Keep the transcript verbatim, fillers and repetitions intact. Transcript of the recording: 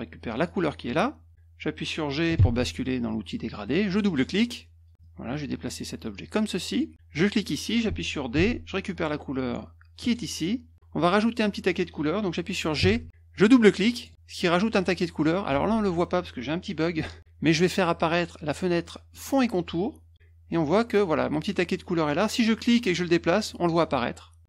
Je récupère la couleur qui est là, j'appuie sur G pour basculer dans l'outil dégradé, je double-clique, voilà, j'ai déplacé cet objet comme ceci, je clique ici, j'appuie sur D, je récupère la couleur qui est ici, on va rajouter un petit taquet de couleur, donc j'appuie sur G, je double-clique, ce qui rajoute un taquet de couleur, alors là on ne le voit pas parce que j'ai un petit bug, mais je vais faire apparaître la fenêtre fond et contour, et on voit que voilà, mon petit taquet de couleur est là, si je clique et que je le déplace, on le voit apparaître.